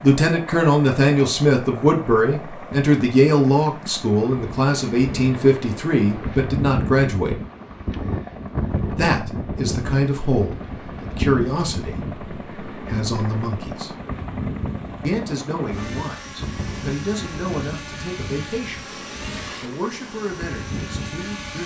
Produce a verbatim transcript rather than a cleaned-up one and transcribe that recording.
Lieutenant Colonel Nathaniel Smith of Woodbury entered the Yale Law School in the class of eighteen fifty-three, but did not graduate. That is the kind of hold that curiosity has on the monkeys. Gant is knowing and wise, but he doesn't know enough to take a vacation. The worshiper of energy is too